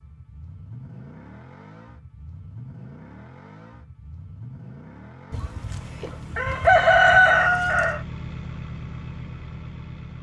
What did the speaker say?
(no speech)